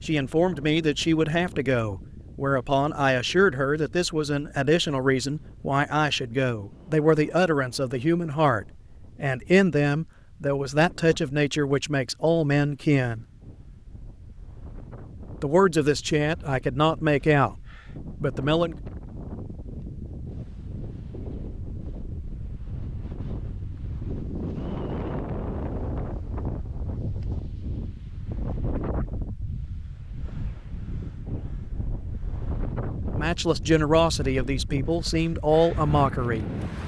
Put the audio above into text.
She informed me that she would have to go, whereupon I assured her that this was an additional reason why I should go. They were the utterance of the human heart, and in them there was that touch of nature which makes all men kin. The words of this chant I could not make out, but the matchless generosity of these people seemed all a mockery.